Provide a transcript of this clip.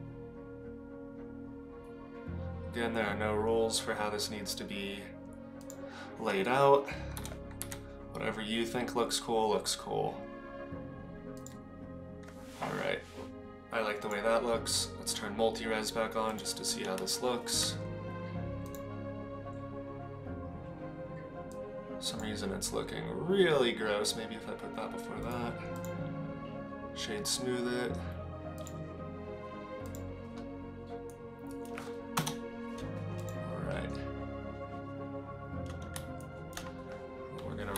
Again, there are no rules for how this needs to be laid out. Whatever you think looks cool, looks cool. Alright, I like the way that looks. Let's turn multi-res back on just to see how this looks. For some reason it's looking really gross. Maybe if I put that before that. Shade smooth it.